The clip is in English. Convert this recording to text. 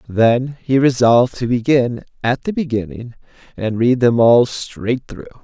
Then he resolved to begin at the beginning and read them all straight through.